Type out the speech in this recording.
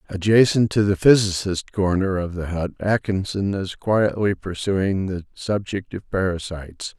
Adjacent to the physicist corner of the hut, Atkinson is quietly pursuing the subject of parasites.